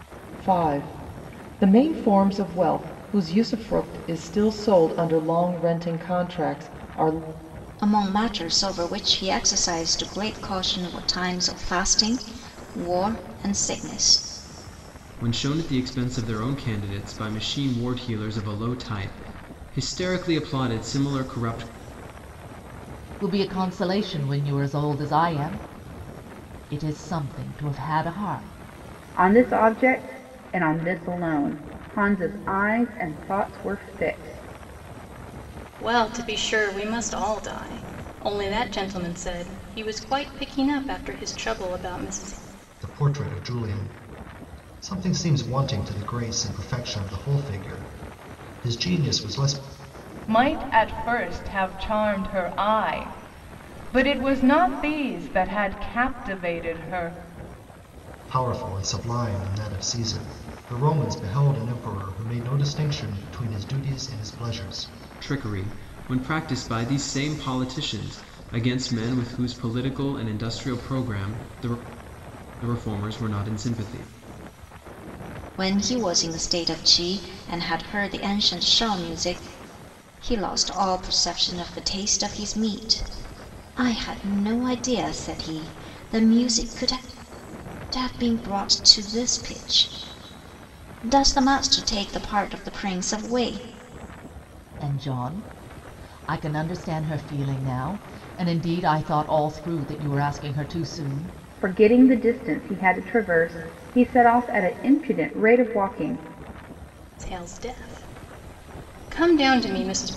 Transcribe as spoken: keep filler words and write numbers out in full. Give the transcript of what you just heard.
five. The main forms of wealth whose usufruct is still sold under long renting contracts are among matters over which he exercised great caution at times of fasting, war, and sickness. When shown at the expense of their own candidates by machine ward healers of a low type, hysterically applauded similar corrupt will be a consolation when you are as old as I am. It is something to have had a heart. On this object, and on this alone, Hans's eyes and thoughts were fixed. Well, to be sure, we must all die. Only that gentleman said he was quite picking up after his trouble about Missus The portrait of Julian. Something seems wanting to the grace and perfection of the whole figure. His genius was less might at first have charmed her eye, but it was not these that had captivated her. Powerful and sublime in that of Caesar, the Romans beheld an emperor who made no distinction between his duties and his pleasures. Trickery, when practiced by these same politicians against men with whose political and industrial program the, re the reformers were not in sympathy. When he was in the state of Qi and had heard the ancient Shao music, he lost all perception of the taste of his meat. I had no idea, said he, the music could have been brought to this pitch. Does the master take the part of the Prince of Wei? And John? I can understand her feeling now, and indeed I thought all through that you were asking her too soon. Forgetting the distance he had to traverse, he set off at an impudent rate of walking. Tail's deaf. Come down to me, Missus